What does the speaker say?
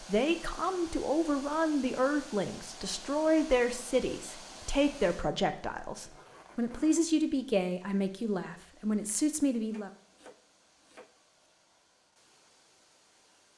They come to overrun the Earthlings, destroy their cities, take their projectiles. When it pleases you to be gay, I make you laugh, and when it suits me to be loved.